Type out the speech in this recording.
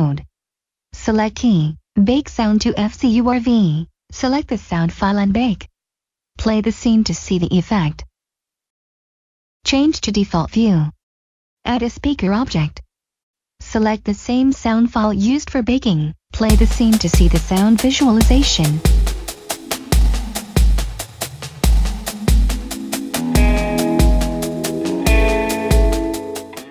mode. Select key, bake sound to FCURV. Select the sound file and bake. Play the scene to see the effect. Change to default view. Add a speaker object. Select the same sound file used for baking. Play the scene to see the sound visualization.